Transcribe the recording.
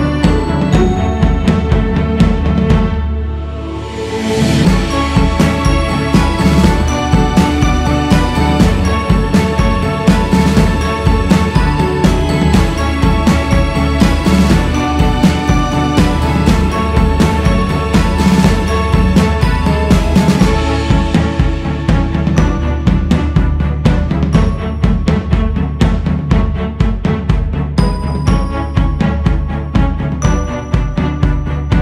(no speech)